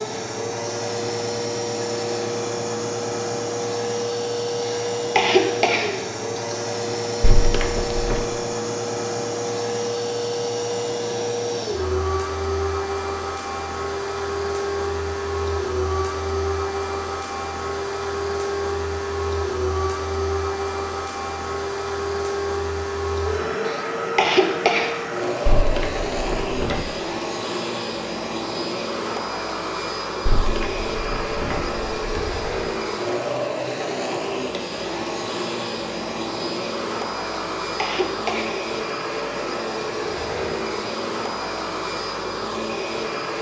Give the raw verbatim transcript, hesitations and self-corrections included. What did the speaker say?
(no speech)